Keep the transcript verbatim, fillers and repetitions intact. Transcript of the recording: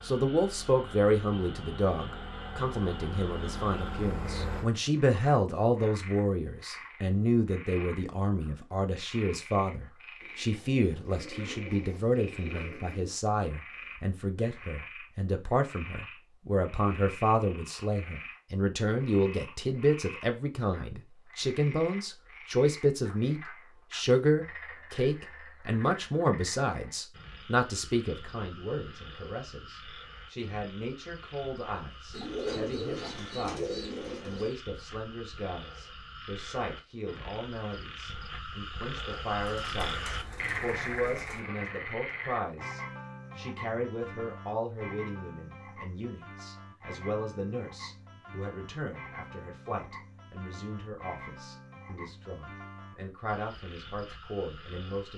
So the wolf spoke very humbly to the dog, complimenting him on his fine appearance. When she beheld all those warriors, and knew that they were the army of Ardashir's father, she feared lest he should be diverted from her by his sire, and forget her, and depart from her, whereupon her father would slay her. In return, you will get tidbits of every kind, chicken bones, choice bits of meat, sugar, cake, and much more besides, not to speak of kind words and caresses. She had nature-cold eyes, heavy hips and thighs, and waist of slender skies. Her sight healed all maladies, and quenched the fire of science. For she was, even as the poet cries, she carried with her all her waiting women and eunuchs, as well as the nurse, who had returned after her flight, and resumed her office, and distraught, and cried out from his heart's core, and in most